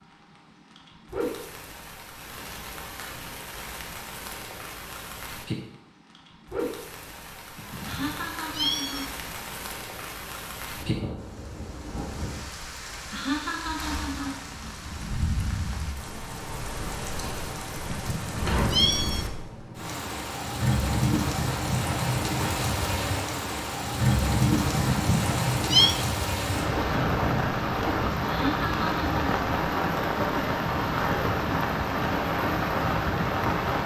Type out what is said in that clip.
(no speech)